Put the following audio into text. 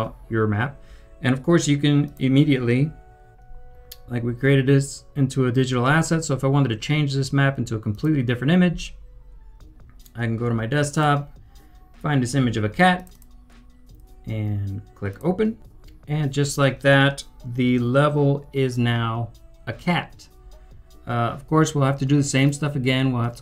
your map. And of course you can immediately, like we created this into a digital asset. So if I wanted to change this map into a completely different image, I can go to my desktop, find this image of a cat and click open. And just like that, the level is now a cat. Of course, we'll have to do the same stuff again. We'll have to